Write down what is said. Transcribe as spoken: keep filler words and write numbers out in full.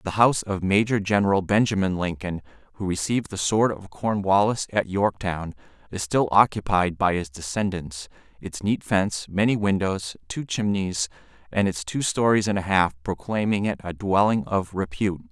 the house of Major General Benjamin Lincoln, who received the Sword of Cornwallis at Yorktown, is still occupied by his descendants. Its neat fence, many windows, two chimneys, and its two stories and a half proclaiming it a dwelling of repute.